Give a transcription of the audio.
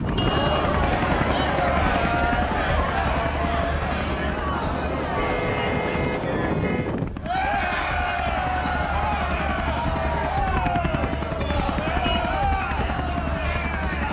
(no speech)